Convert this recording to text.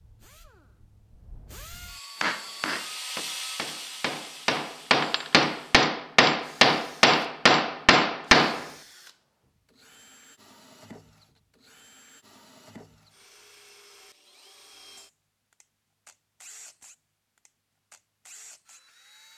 (no speech)